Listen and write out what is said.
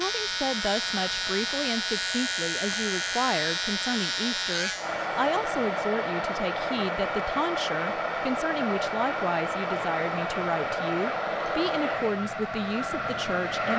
Having said thus much briefly and succinctly as you required concerning Easter, I also exhort you to take heed that the tonsure, concerning which likewise you desired me to write to you, be in accordance with the use of the church and